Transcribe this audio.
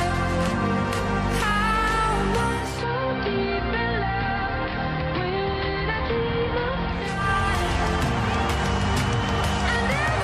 (no speech)